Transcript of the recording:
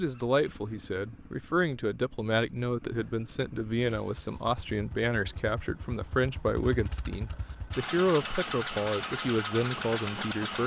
"It is delightful," he said, referring to a diplomatic note that had been sent to Vienna with some Austrian banners captured from the French by Wittgenstein, the hero of Petropol as he was then called in Petersburg.